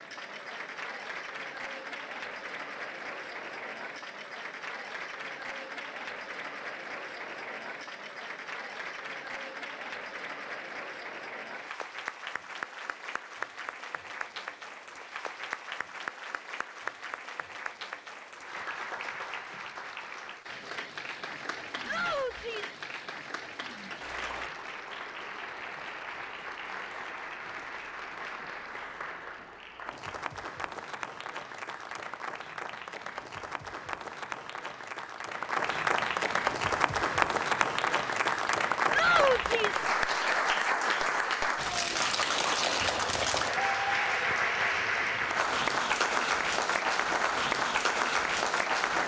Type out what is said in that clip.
(no speech)